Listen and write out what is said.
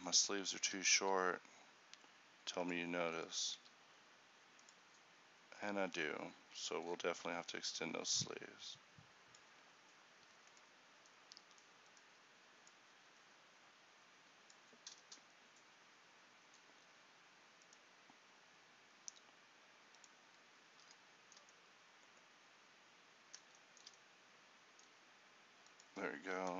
My sleeves are too short. Tell me you notice. And I do. So we'll definitely have to extend those sleeves. There we go.